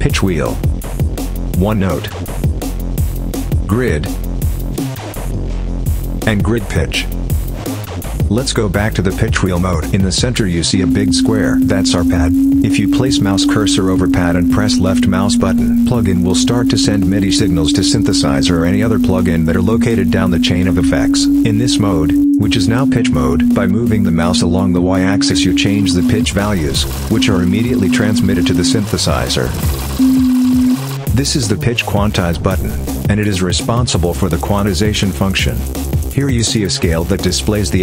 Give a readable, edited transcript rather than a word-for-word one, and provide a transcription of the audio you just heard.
Pitch wheel. OneNote. Grid. And grid pitch. Let's go back to the pitch wheel mode. In the center you see a big square. That's our pad. If you place mouse cursor over pad and press left mouse button, plugin will start to send MIDI signals to synthesizer or any other plugin that are located down the chain of effects. In this mode, which is now pitch mode, by moving the mouse along the Y-axis you change the pitch values, which are immediately transmitted to the synthesizer. This is the pitch quantize button, and it is responsible for the quantization function. Here you see a scale that displays the